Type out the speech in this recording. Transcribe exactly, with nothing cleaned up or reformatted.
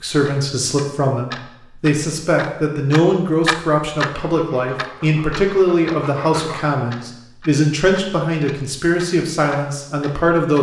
servants has slipped from them. They suspect that the known gross corruption of public life, and particularly of the House of Commons, is entrenched behind a conspiracy of silence on the part of those